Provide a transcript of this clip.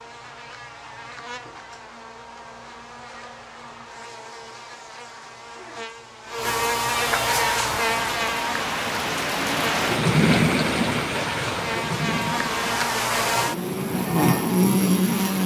(no speech)